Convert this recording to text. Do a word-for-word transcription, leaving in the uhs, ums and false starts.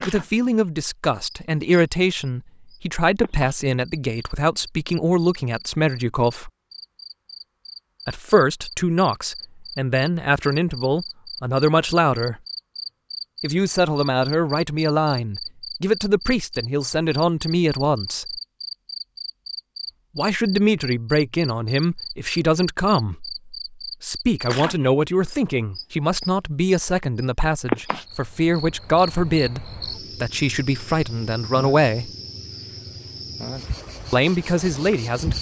With a feeling of disgust and irritation, he tried to pass in at the gate without speaking or looking at Smerdyakoff. At first, two knocks, and then, after an interval, another much louder. "If you settle the matter, write me a line. Give it to the priest, and he'll send it on to me at once." Why should Dmitri break in on him if she doesn't come? Speak, I want to know what you are thinking. She must not be a second in the passage, for fear which God forbid, that she should be frightened and run away. Blame because his lady hasn't